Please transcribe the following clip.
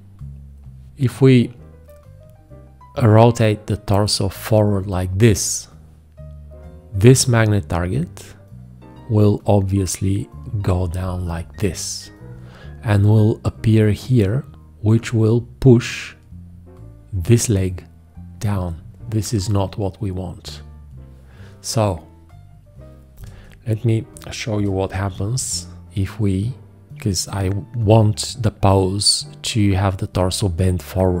If we rotate the torso forward like this magnet target will obviously go down like this and will appear here, which will push this leg down. This is not what we want. So let me show you what happens if we, because I want the pose to have the torso bent forward.